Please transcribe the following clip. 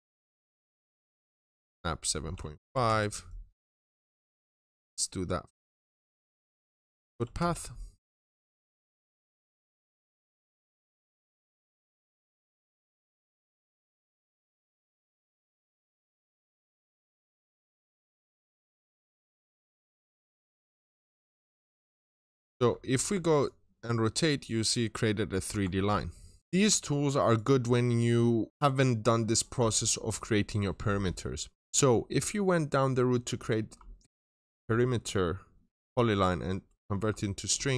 Map 7.5. Let's do that. Good path. So if we go and rotate, you see it created a 3D line. These tools are good when you haven't done this process of creating your perimeters. So if you went down the route to create perimeter polyline and convert it into string,